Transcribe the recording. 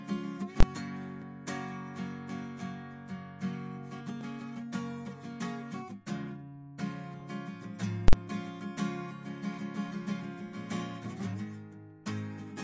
(no speech)